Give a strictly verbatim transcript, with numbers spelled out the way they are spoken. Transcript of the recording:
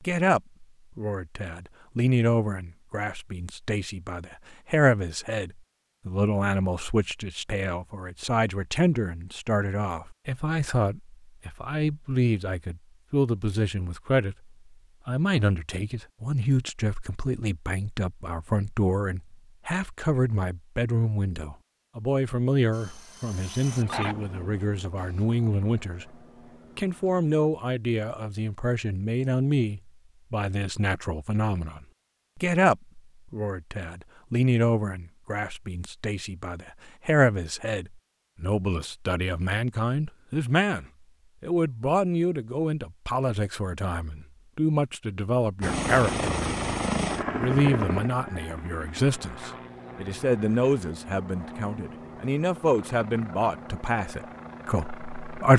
"Get up!" roared Tad, leaning over and grasping Stacy by the hair of his head. The little animal switched its tail, for its sides were tender, and started off. If I thought, if I believed I could fill the position with credit, I might undertake it. One huge drift completely banked up our front door and half covered my bedroom window. A boy familiar from his infancy with the rigors of our New England winters can form no idea of the impression made on me by this natural phenomenon. "Get up!" roared Tad, leaning over and grasping Stacy by the hair of his head. "Noblest study of mankind is man. It would broaden you to go into politics for a time and do much to develop your character, relieve the monotony of your existence." It is said the noses have been counted, and enough votes have been bought to pass it. Cool.